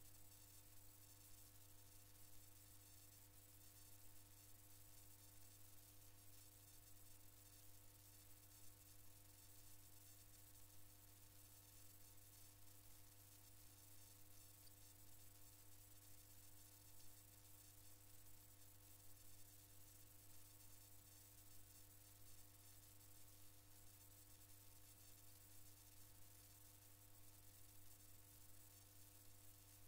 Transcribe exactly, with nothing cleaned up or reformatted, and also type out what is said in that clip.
(no speech)